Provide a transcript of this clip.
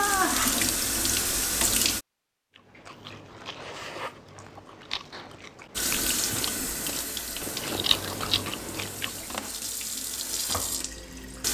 (no speech)